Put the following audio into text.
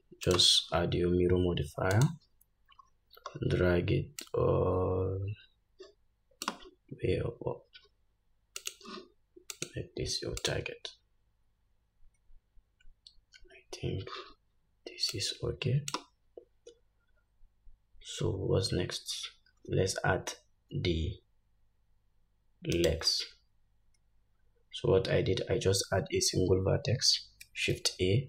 just add your mirror modifier, drag it all way up, make this your target. I think this is okay. So what's next? Let's add the legs. So what I did, I just add a single vertex, Shift A,